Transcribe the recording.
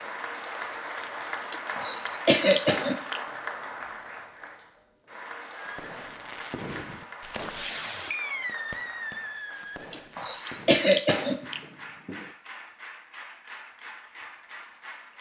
(no speech)